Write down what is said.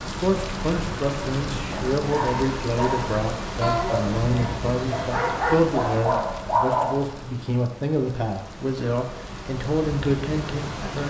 Sports furnish restrooms, shareable every blade of grass, fence, and lane with gardens that filled the air. Vegetables became a thing of the past. Was it all? And told in good content,